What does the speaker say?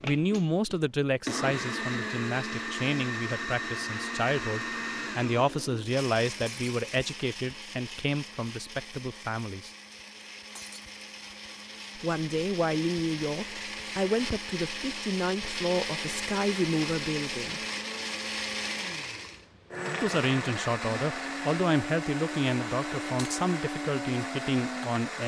We knew most of the drill exercises from the gymnastic training we had practiced since childhood, and the officers realized that we were educated and came from respectable families. One day, while in New York, I went up to the 59th floor of a Sky Remover building. It was arranged in short order. Although I'm healthy looking and the doctor found some difficulty in hitting on